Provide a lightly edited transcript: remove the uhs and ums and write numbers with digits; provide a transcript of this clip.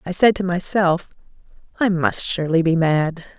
I said to myself, I must surely be mad.